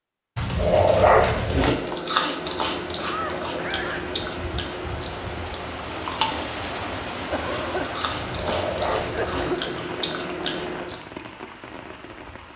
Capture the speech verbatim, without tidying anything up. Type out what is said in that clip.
(no speech)